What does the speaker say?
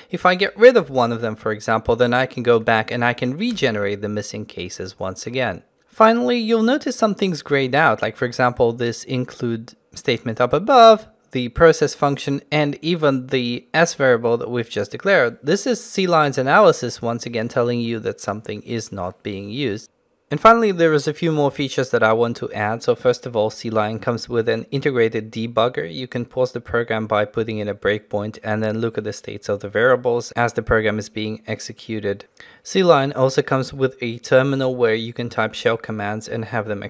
If I get rid of one of them, for example, then I can go back and I can regenerate the missing cases once again. Finally, you'll notice some things grayed out, like for example, this include statement up above, the process function, and even the S variable that we've just declared. This is CLine's analysis once again telling you that something is not being used. And finally, there is a few more features that I want to add. So first of all, CLine comes with an integrated debugger. You can pause the program by putting in a breakpoint and then look at the states of the variables as the program is being executed. CLine also comes with a terminal where you can type shell commands and have them